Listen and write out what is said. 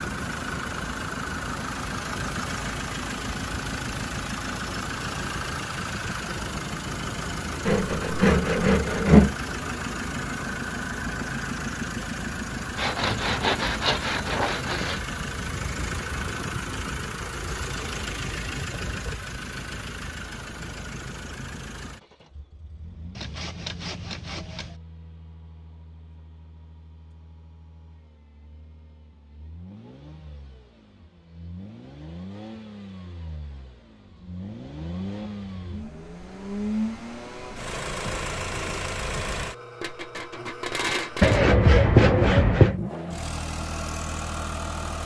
(no speech)